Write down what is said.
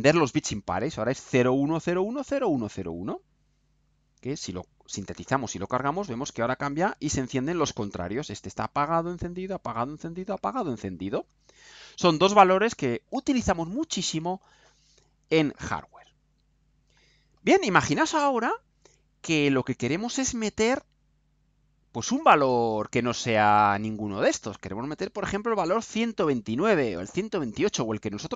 los bits impares. Ahora es 01010101. Que si lo sintetizamos y lo cargamos, vemos que ahora cambia y se encienden los contrarios. Este está apagado, encendido, apagado, encendido, apagado, encendido. Son dos valores que utilizamos muchísimo en hardware. Bien, imaginaos ahora que lo que queremos es meter pues un valor que no sea ninguno de estos. Queremos meter, por ejemplo, el valor 129 o el 128 o el que nosotros